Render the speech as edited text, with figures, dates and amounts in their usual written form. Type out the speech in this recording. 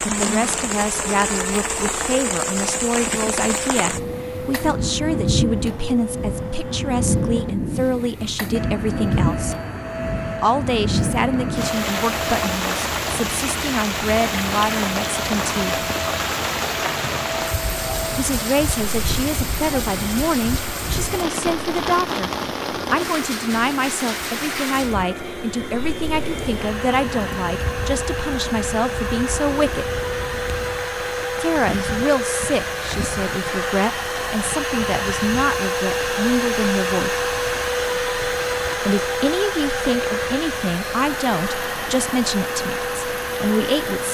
and the rest of us rather looked with favor on the story girl's idea, we felt sure that she would do penance as picturesquely and thoroughly as she did everything else. All day she sat in the kitchen and worked buttonholes, subsisting on bread and water and Mexican tea. Mrs. Ray says if she isn't better by the morning, she's going to send for the doctor. I'm going to deny myself everything I like and do everything I can think of that I don't like just to punish myself for being so wicked. Tara is real sick, she said with regret, and something that was not regret mingled in her voice. And if any of you think of anything I don't, just mention it to me. And we ate with